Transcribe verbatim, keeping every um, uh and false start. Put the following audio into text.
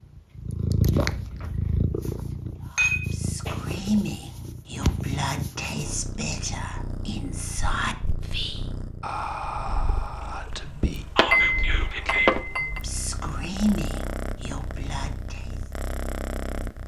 Screaming, your blood tastes better inside me. Ah, to be. Screaming, your blood tastes.